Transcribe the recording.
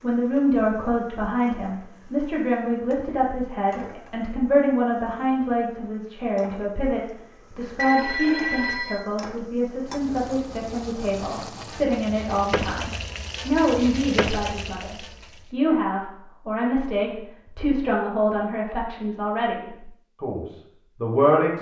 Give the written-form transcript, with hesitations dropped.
When the room door closed behind him, Mr. Grimwig lifted up his head, and converting one of the hind legs of his chair into a pivot, described 3 distinct circles with the assistance of his stick and the table, sitting in it all the time. No, indeed, replied his mother. You have, or a mistake, too strong a hold on her affections already. Of course, the whirling